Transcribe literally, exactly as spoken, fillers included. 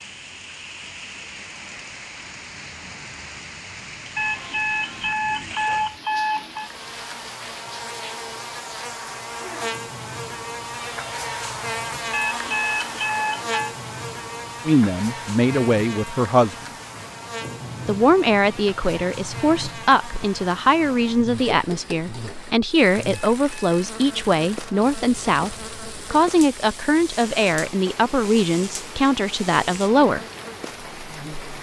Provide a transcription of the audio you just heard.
Between them made away with her husband. The warm air at the equator is forced up into the higher regions of the atmosphere, and here it overflows each way, north and south, causing a, a current of air in the upper regions counter to that of the lower.